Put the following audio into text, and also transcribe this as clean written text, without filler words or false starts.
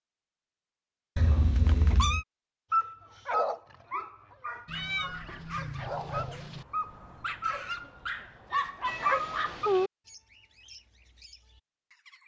(no speech)